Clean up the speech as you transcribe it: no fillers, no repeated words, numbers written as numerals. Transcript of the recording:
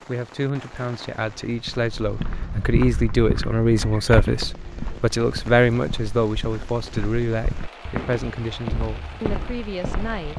We have £200 to add to each sledge load and could easily do it on a reasonable surface, but it looks very much as though we shall be forced to relay if present conditions hold. In the previous night,